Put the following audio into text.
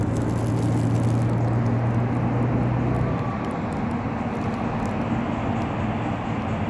(no speech)